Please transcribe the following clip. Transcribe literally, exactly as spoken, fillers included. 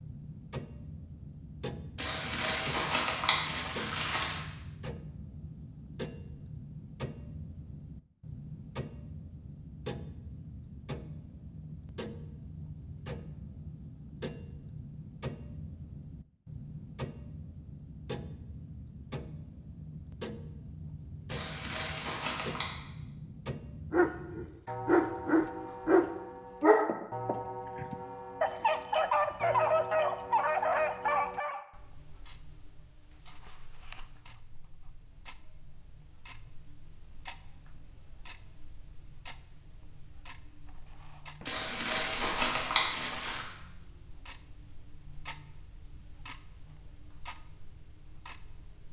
(no speech)